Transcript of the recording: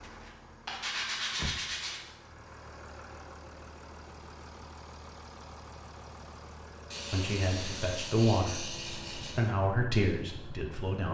When she had to fetch the water. And how her tears did flow down